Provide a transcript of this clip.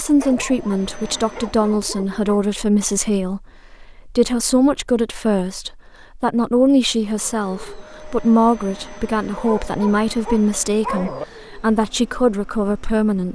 medicines and treatment which Dr. Donaldson had ordered for Mrs. Hale did her so much good at first that not only she herself, but Margaret began to hope that he might have been mistaken and that she could recover permanently.